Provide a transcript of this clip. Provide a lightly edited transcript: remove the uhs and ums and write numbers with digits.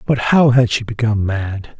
But how had she become mad?